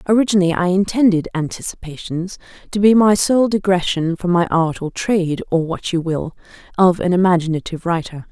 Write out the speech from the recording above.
Originally, I intended Anticipations to be my sole digression from my art or trade, or what you will, of an imaginative writer.